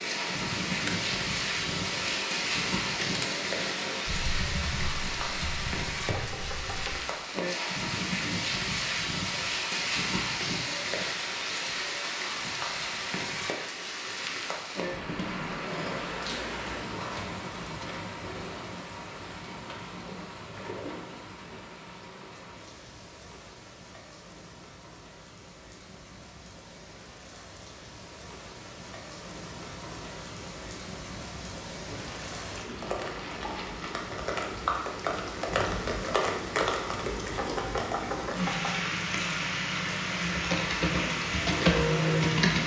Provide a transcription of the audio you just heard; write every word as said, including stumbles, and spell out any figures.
Evet. Evet.